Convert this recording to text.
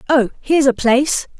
Oh, here's a place.